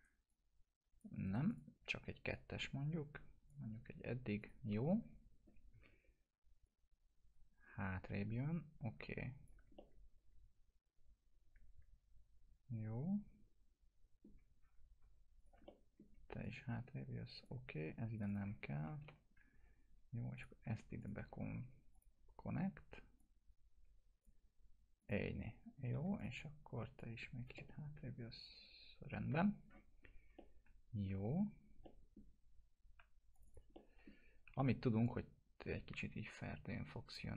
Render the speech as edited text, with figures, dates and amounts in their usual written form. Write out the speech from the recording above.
Nem, csak egy 2-es mondjuk egy eddig, jó. Hátrébb jön, oké. Jó. Te is hátrébb jössz, oké, ez ide nem kell. Jó, és akkor ezt ide connect. Ennyi. Jó, és akkor te is még kicsit hátrébb jössz, rendben. Jó. Amit tudunk, hogy te egy kicsit így feltén fogsz jönni.